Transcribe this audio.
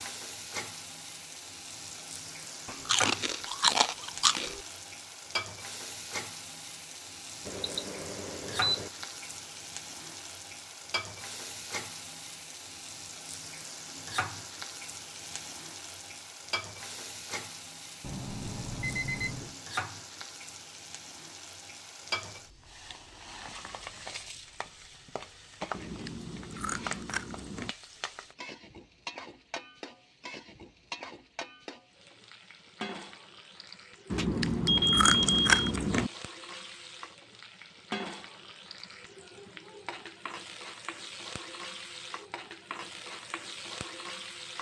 (no speech)